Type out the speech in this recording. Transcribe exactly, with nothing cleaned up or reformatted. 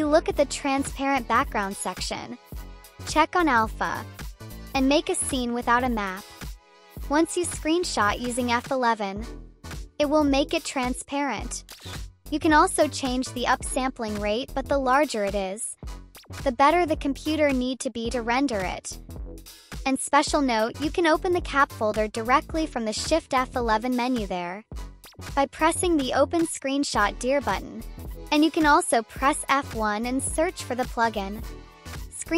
Look at the transparent background section. Check on alpha. And make a scene without a map. Once you screenshot using F eleven, it will make it transparent. You can also change the upsampling rate, but the larger it is, the better the computer need to be to render it. And special note, you can open the cap folder directly from the Shift F eleven menu there by pressing the Open Screenshot Dir button. And you can also press F one and search for the plugin.